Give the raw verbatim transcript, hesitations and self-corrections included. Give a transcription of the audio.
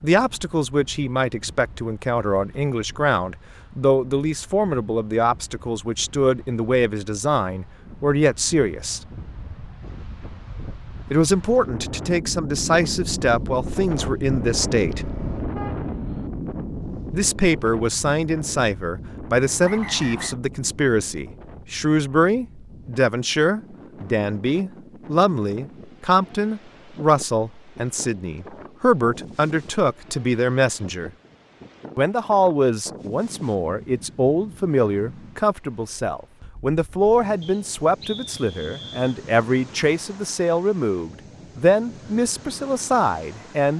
The obstacles which he might expect to encounter on English ground, though the least formidable of the obstacles which stood in the way of his design, were yet serious. It was important to take some decisive step while things were in this state. This paper was signed in cipher by the seven chiefs of the conspiracy: Shrewsbury, Devonshire, Danby, Lumley, Compton, Russell, and Sidney. Herbert undertook to be their messenger. When the hall was once more its old, familiar, comfortable self, when the floor had been swept of its litter and every trace of the sail removed, then Miss Priscilla sighed and